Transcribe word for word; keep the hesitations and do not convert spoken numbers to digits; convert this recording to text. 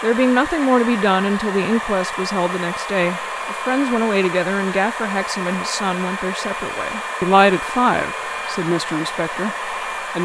There being nothing more to be done until the inquest was held the next day, the friends went away together and Gaffer Hexam and his son went their separate way. "We lied at five," said Mister Inspector.